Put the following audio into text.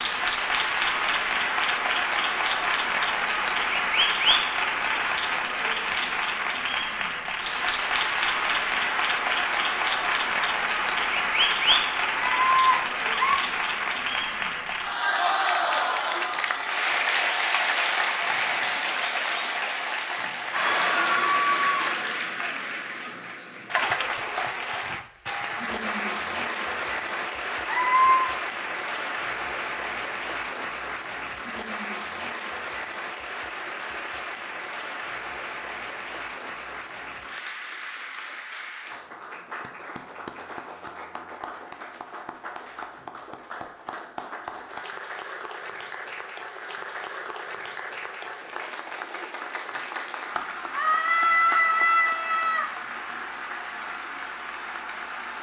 (no speech)